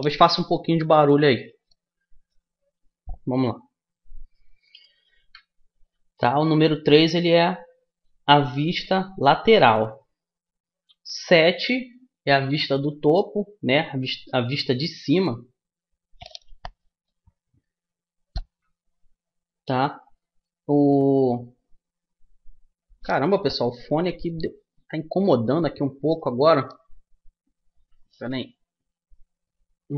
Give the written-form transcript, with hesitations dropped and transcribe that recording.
Talvez faça um pouquinho de barulho aí. Vamos lá. Tá? O número 3 ele é a vista lateral. 7 é a vista do topo, né? A vista de cima. Tá? Caramba, pessoal, o fone aqui tá incomodando aqui um pouco agora. Pera aí.